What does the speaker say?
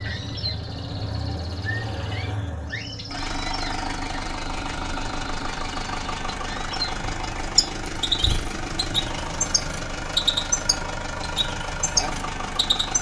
(no speech)